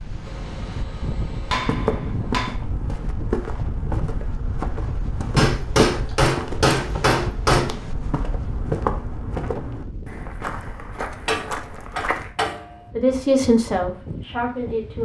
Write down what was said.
Odysseus himself sharpened it to